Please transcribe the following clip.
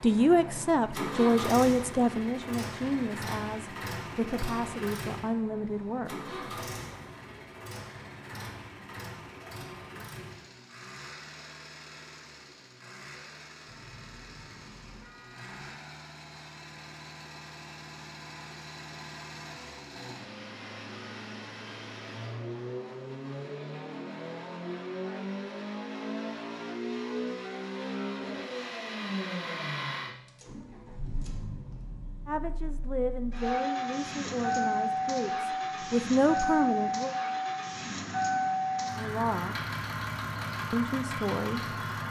Do you accept George Eliot's definition of genius as the capacity for unlimited work? Savages live in very loosely organized groups with no permanent law. Ancient story.